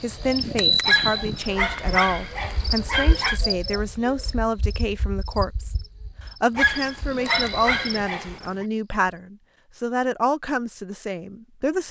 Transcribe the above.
His thin face was hardly changed at all, and strange to say there was no smell of decay from the corpse, of the transformation of all humanity on a new pattern, so that it all comes to the same. They're the